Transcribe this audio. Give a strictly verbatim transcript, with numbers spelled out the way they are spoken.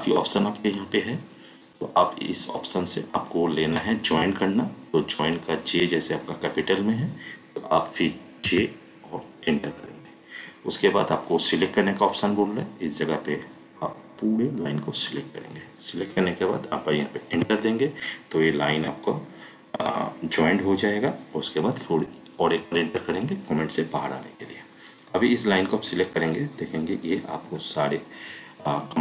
ये ऑप्शन आपके यहाँ पे है, तो आप इस ऑप्शन से आपको लेना है ज्वाइन करना। तो ज्वाइन का जे जैसे आपका कैपिटल में है तो आप फिर जे और एंटर करेंगे। उसके बाद आपको सिलेक्ट करने का ऑप्शन बोल रहा है, इस जगह पे आप पूरे लाइन को सिलेक्ट करेंगे। सिलेक्ट करने के बाद आप यहाँ पे एंटर देंगे तो ये लाइन आपको ज्वाइंट हो जाएगा। उसके बाद थोड़ी और एक एंटर करेंगे कमेंट से बाहर आने के लिए। अभी इस लाइन को आप सिलेक्ट करेंगे, देखेंगे ये आपको सारे